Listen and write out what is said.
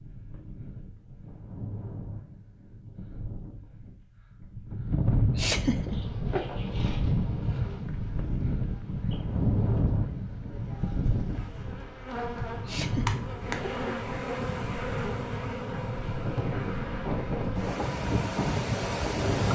(no speech)